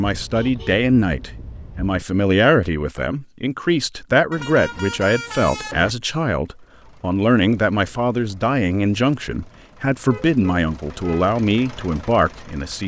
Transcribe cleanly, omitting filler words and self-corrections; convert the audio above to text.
My study day and night, and my familiarity with them increased that regret which I had felt as a child on learning that my father's dying injunction had forbidden my uncle to allow me to embark in a sea